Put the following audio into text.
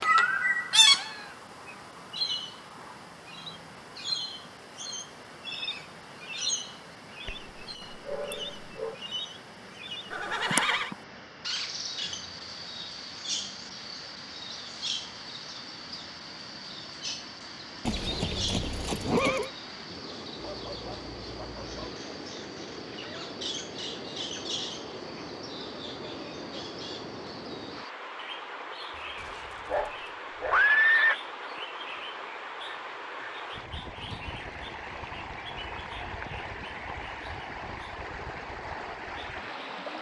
(no speech)